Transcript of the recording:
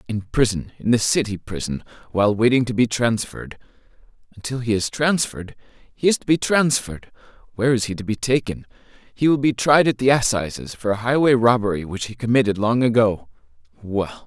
in prison, in the city prison, while waiting to be transferred. Until he is transferred, he is to be transferred. Where is he to be taken? He will be tried at the assizes for a highway robbery which he committed long ago. Well,